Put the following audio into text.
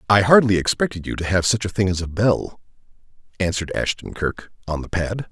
"I hardly expected you to have such a thing as a bell," answered Ashton-Kirk on the pad.